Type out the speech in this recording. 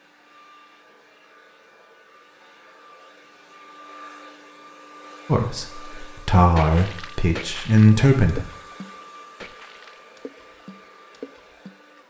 Chorus. Tar, pitch, and turpentine.